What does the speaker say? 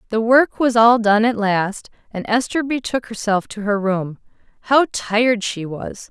The work was all done at last, and Esther betook herself to her room. How tired she was!